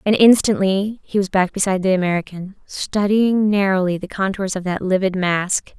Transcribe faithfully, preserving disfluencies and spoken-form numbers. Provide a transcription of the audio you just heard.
And instantly, he was back beside the American, studying narrowly the contours of that livid mask